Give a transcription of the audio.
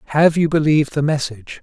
Have you believed the message?